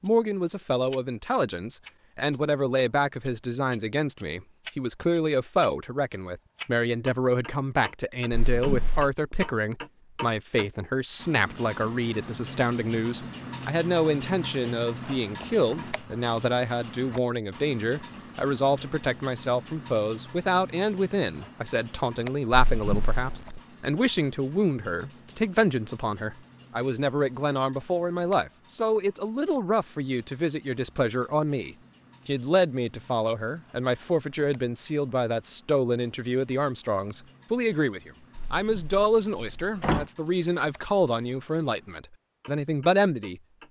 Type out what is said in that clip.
Morgan was a fellow of intelligence, and whatever lay back of his designs against me, he was clearly a foe to reckon with. Marian Devereux had come back to Annandale with Arthur Pickering. My faith in her snapped like a reed at this astounding news. I had no intention of being killed, and now that I had due warning of danger, I resolved to protect myself from foes without and within, I said tauntingly, laughing a little perhaps, and wishing to wound her, to take vengeance upon her. I was never at Glenarm before in my life, so it's a little rough for you to visit your displeasure on me. She had led me to follow her, and my forfeiture had been sealed by that stolen interview at the Armstrongs. Fully agree with you. I'm as dull as an oyster. That's the reason I've called on you for enlightenment. Anything but enmity.